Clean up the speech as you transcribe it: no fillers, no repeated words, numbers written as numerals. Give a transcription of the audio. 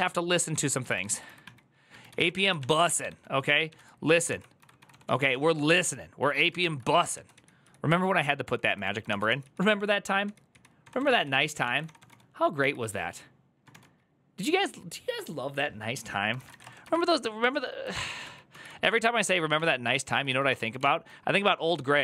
have to listen to some things. APM bussin', okay? Listen. Okay, we're listening. We're APM bussin'. Remember when I had to put that magic number in? Remember that time? Remember that nice time? How great was that? Do you guys love that nice time? Every time I say remember that nice time, you know what I think about? I think about Old Gray.